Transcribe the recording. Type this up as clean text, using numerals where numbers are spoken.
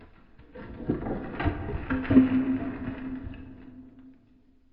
(no speech)